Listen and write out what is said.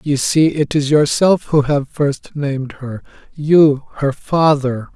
You see, it is yourself who have first named her, you, her father.